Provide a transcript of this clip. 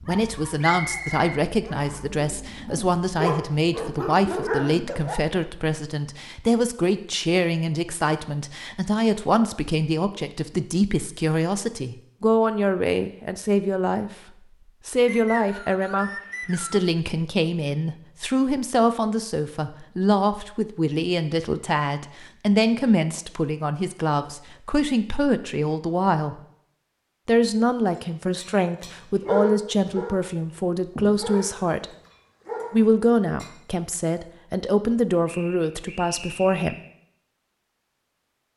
When it was announced that I recognised the dress as one that I had made for the wife of the late Confederate President, there was great cheering and excitement, and I at once became the object of the deepest curiosity. Go on your way and save your life. Save your life, Erema. Mr. Lincoln came in, threw himself on the sofa, laughed with Willie and little Tad, and then commenced pulling on his gloves, quoting poetry all the while. There is none like him for strength, with all his gentle perfume folded close to his heart. We will go now, Kemp said, and opened the door for Ruth to pass before him.